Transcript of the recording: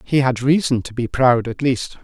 He had reason to be proud, at least.